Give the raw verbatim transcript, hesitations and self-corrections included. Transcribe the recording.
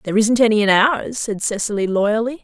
"There isn't any in ours," said Cecily loyally.